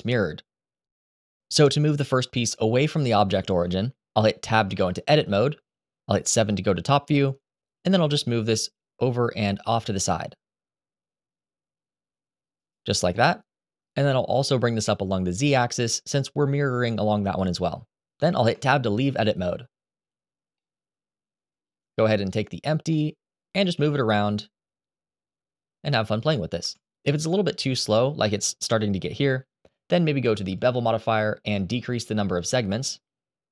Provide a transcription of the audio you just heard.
mirrored. So to move the first piece away from the object origin, I'll hit Tab to go into edit mode, I'll hit 7 to go to top view, and then I'll just move this over and off to the side. Just like that. And then I'll also bring this up along the Z-axis since we're mirroring along that one as well. Then I'll hit Tab to leave edit mode. Go ahead and take the empty and just move it around and have fun playing with this. If it's a little bit too slow, like it's starting to get here, then maybe go to the bevel modifier and decrease the number of segments.